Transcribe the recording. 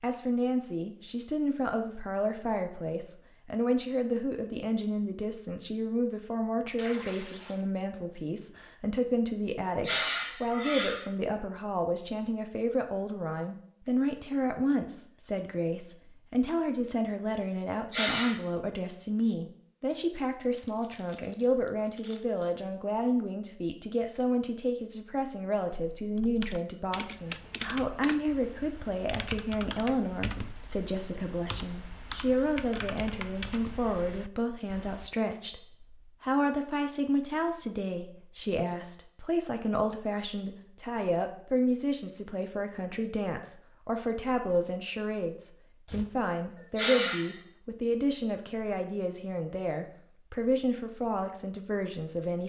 As for Nancy, she stood in front of the parlor fireplace, and when she heard the hoot of the engine in the distance she removed the 4 mortuary vases from the mantelpiece and took them to the attic, while Gilbert from the upper hall was chanting a favorite old rhyme. "Then write to her at once," said Grace, "and tell her to send her letter in an outside envelope addressed to me." Then she packed her small trunk and Gilbert ran to the village on glad and winged feet to get someone to take his depressing relative to the noon train to Boston. "Oh, I never could play after hearing Eleanor," said Jessica, blushing. She arose as they entered and came forward with both hands outstretched. "How are the Phi Sigma Taus today?" she asked. "Plays like an old-fashioned tie-up for musicians to play for a country dance, or for tableaux and charades. In fine, there would be, with the addition of Carey ideas here and there, provision for frolics and diversions of any